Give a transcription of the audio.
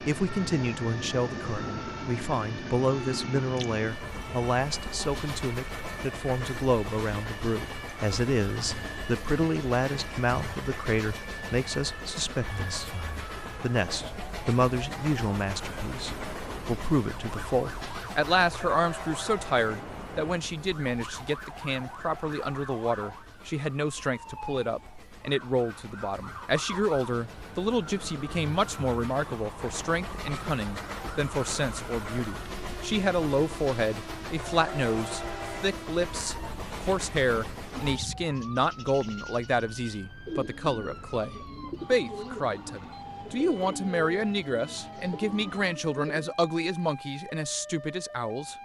If we continue to unshell the kernel, we find, below this mineral layer, a last silken tunic that forms a globe around the groove. As it is, the prettily latticed mouth of the crater makes us suspect this. The nest, the mother's usual masterpiece, will prove it to the full. At last, her arms grew so tired that when she did manage to get the can properly under the water, she had no strength to pull it up, and it rolled to the bottom. As she grew older, the little gypsy became much more remarkable for strength and cunning than for sense or beauty. She had a low forehead, a flat nose, thick lips, coarse hair, and a skin not golden like that of Zizi, but the color of clay. "Faith," cried Tubby, "do you want to marry a negress and give me grandchildren as ugly as monkeys and as stupid as owls?"